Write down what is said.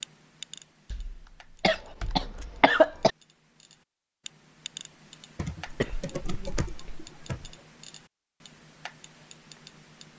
(no speech)